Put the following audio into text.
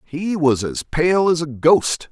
He was as pale as a ghost.